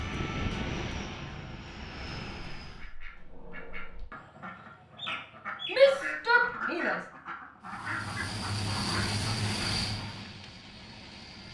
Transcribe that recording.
Mr. Penis.